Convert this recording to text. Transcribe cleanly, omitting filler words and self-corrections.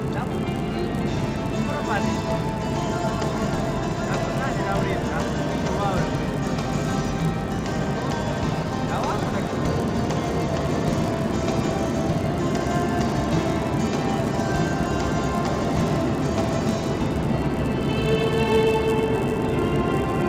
(no speech)